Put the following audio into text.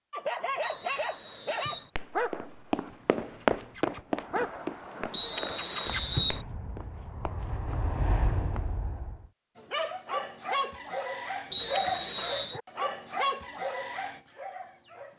(no speech)